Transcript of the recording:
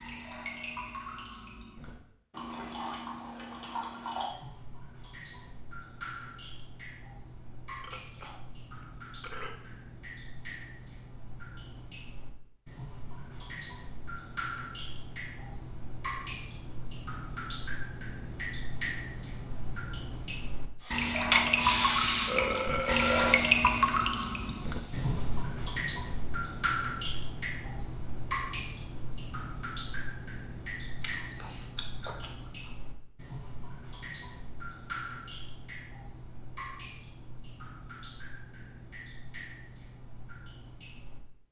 (no speech)